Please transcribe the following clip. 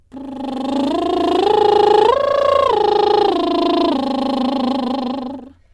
(no speech)